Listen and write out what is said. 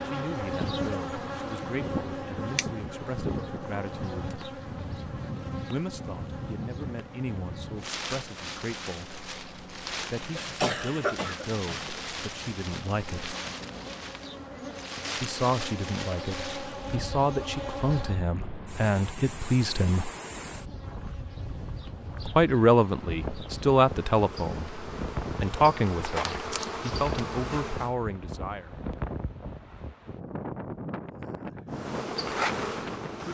She knew he never will. She was grateful and immensely expressive of her gratitude. Wemyss thought he had never met anyone so expressively grateful. That he should so diligently go, but she didn't like it. He saw she didn't like it. He saw that she clung to him, and it pleased him. Quite irrelevantly, still at the telephone, and talking with her, he felt an overpowering desire.